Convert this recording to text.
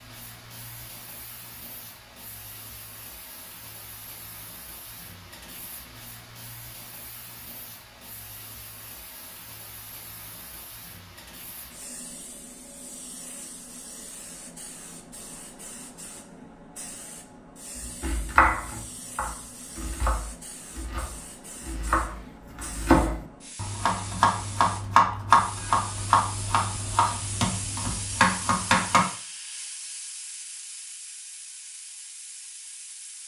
(no speech)